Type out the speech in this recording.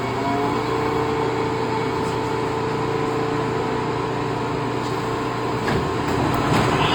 (no speech)